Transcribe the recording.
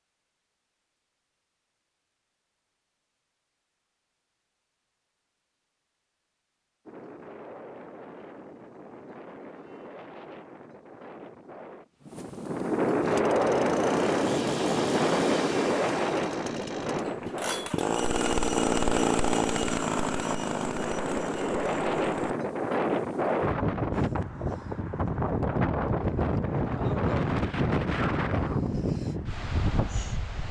(no speech)